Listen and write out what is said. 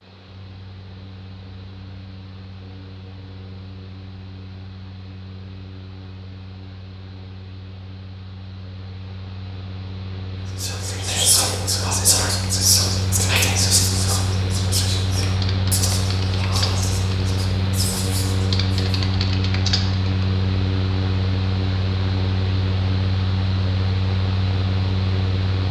(no speech)